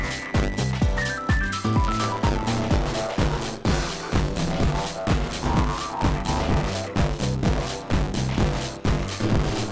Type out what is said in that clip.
(no speech)